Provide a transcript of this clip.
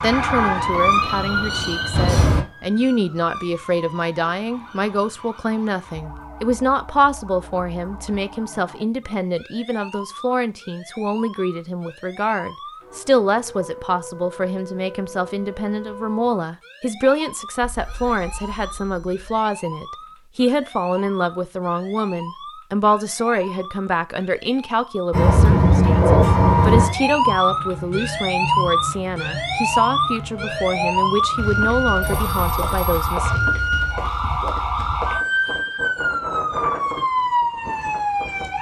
Then turning to her and patting her cheek, said, "And you need not be afraid of my dying. My ghost will claim nothing." It was not possible for him to make himself independent even of those Florentines who only greeted him with regard. Still less was it possible for him to make himself independent of Romola. His brilliant success at Florence had had some ugly flaws in it. He had fallen in love with the wrong woman, and Baldassare had come back under incalculable circumstances. But as Tito galloped with a loose rein towards Siena, he saw a future before him in which he would no longer be haunted by those mistakes.